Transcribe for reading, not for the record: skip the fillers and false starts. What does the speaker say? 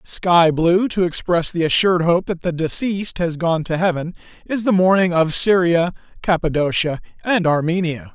Sky blue, to express the assured hope that the deceased has gone to heaven, is the mourning of Syria, Cappadocia, and Armenia.